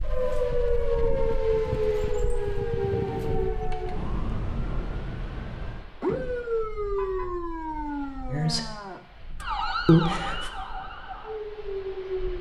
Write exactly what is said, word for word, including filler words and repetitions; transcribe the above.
Where's